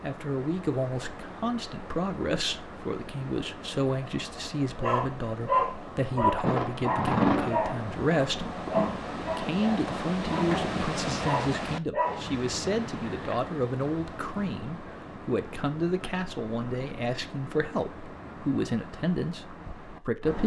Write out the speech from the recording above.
After a week of almost constant progress, for the king was so anxious to see his beloved daughter that he would hardly give the cavalcade time to rest, came to the frontiers of Princess Zenza's kingdom. She was said to be the daughter of an old crane who had come to the castle one day asking for help, who was in attendance, pricked up